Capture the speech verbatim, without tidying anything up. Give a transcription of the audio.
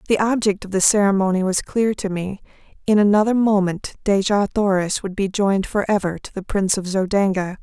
The object of the ceremony was clear to me. In another moment, Dejah Thoris would be joined forever to the Prince of Zodanga.